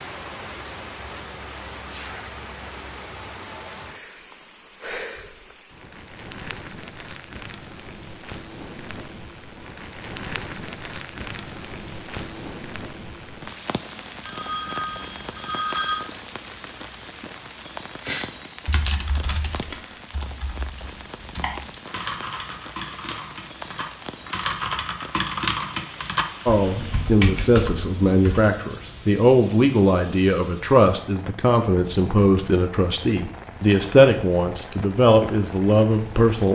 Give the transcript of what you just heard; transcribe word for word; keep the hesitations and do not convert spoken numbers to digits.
In the census of manufacturers. The old legal idea of a trust is the confidence imposed in a trustee. The aesthetic wants to develop is the love of personal